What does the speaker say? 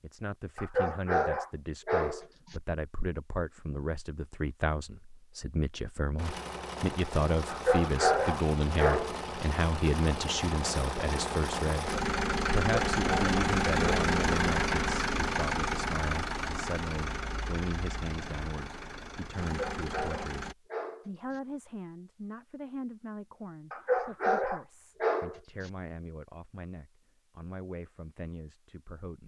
It's not the 1,500 that's the disgrace, but that I put it apart from the rest of the 3,000, said Mitya firmly. Mitya thought of Phoebus, the golden hair, and how he had meant to shoot himself at his first red. Perhaps it would be even better on another night, he thought with a smile, and suddenly, flinging his hands downwards, he turned to his torturers. He held out his hand, not for the hand of Malicorn, but for the purse. And to tear my amulet off my neck, on my way from Fenias to Perhotin.